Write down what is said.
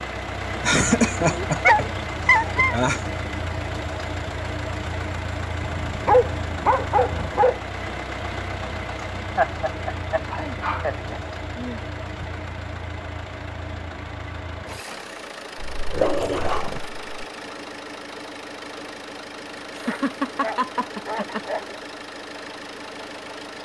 (no speech)